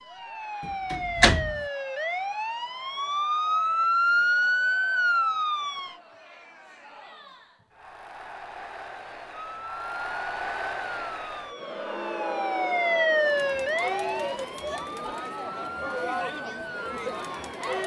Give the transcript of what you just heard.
(no speech)